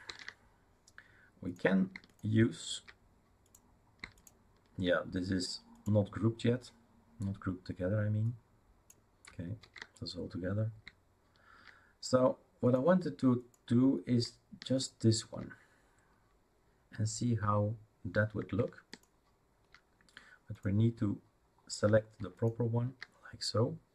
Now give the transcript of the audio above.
We can use, yeah, this is not grouped yet, not grouped together, I mean. Okay, that's all together. So what I wanted to do is just this one and see how that would look. But we need to select the proper one, like so.